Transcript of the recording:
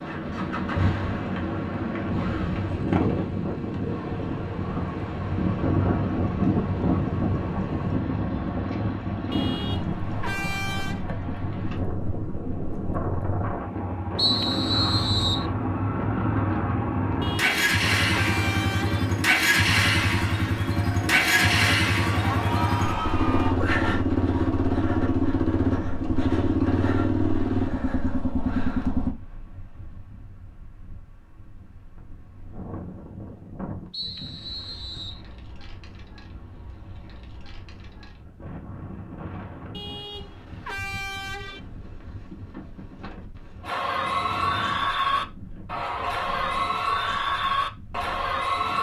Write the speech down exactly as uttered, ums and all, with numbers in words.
(no speech)